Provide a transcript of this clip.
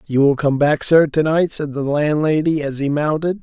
"You will come back, sir, tonight?" said the landlady as he mounted.